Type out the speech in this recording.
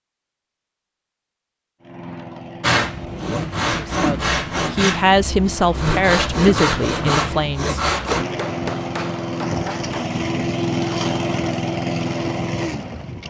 He has himself perished miserably in the flames.